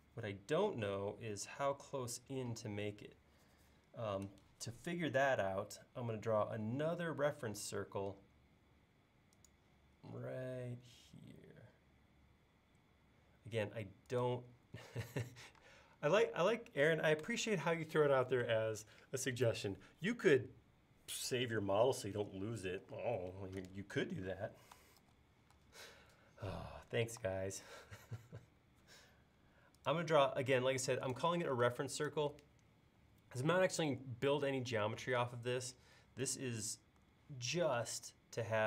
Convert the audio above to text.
What I don't know is how close in to make it. To figure that out, I'm going to draw another reference circle right here. Again, I don't... I like Aaron, I appreciate how you throw it out there as a suggestion. You could save your model so you don't lose it. Oh, you could do that. Oh, thanks, guys. I'm going to draw, again, like I said, I'm calling it a reference circle. I'm not actually going to build any geometry off of this. This is just to have